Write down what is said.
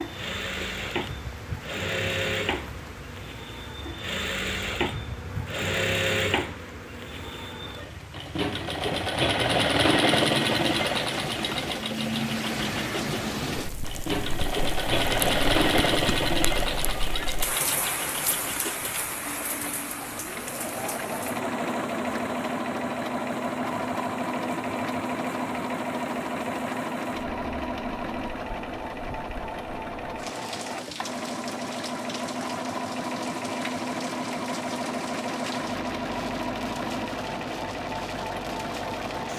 (no speech)